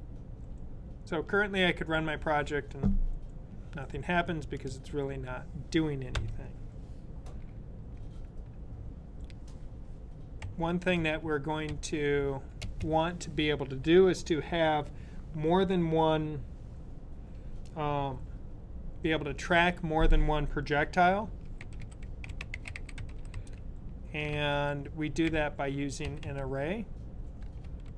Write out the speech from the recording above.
So currently I could run my project and nothing happens because it's really not doing anything. One thing that we're going to want to be able to do is to have more than one, be able to track more than one projectile. And we do that by using an array.